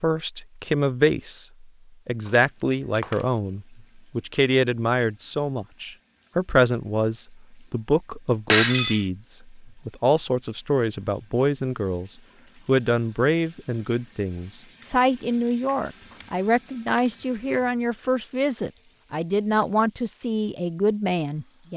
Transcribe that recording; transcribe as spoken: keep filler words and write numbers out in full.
first Kim a vase, exactly like her own, which Katy had admired so much. Her present was the Book of Golden Deeds, with all sorts of stories about boys and girls who had done brave and good things. Sight in New York. I recognized you here on your first visit. I did not want to see a good man.